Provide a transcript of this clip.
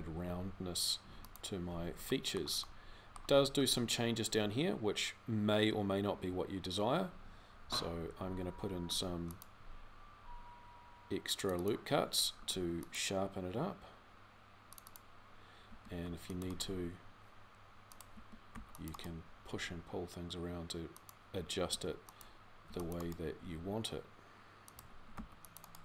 roundness to my features. It does do some changes down here, which may or may not be what you desire. So I'm going to put in some extra loop cuts to sharpen it up. And if you need to, you can push and pull things around to adjust it the way that you want it.